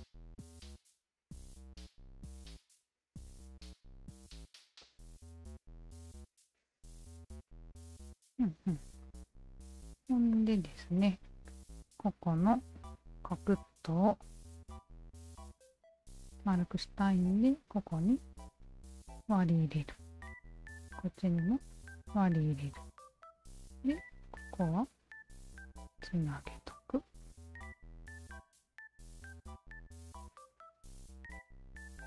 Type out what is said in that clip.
ほんでですね、ここのカクッとを丸くしたいんで、ここに割り入れる。こっちにも割り入れる。で、ここはつなげとく。